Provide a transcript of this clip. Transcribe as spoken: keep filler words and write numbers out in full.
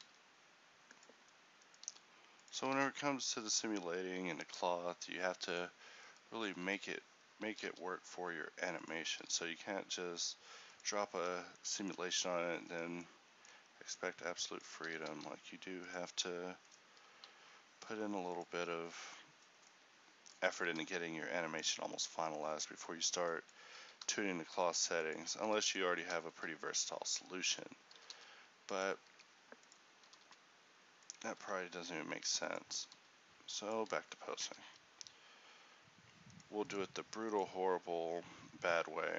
So whenever it comes to the simulating and the cloth, you have to really make it make it work for your animation. So you can't just drop a simulation on it and then expect absolute freedom. Like, you do have to put in a little bit of effort into getting your animation almost finalized before you start tuning the cloth settings, unless you already have a pretty versatile solution. But that probably doesn't even make sense. So back to posing. We'll do it the brutal, horrible, bad way.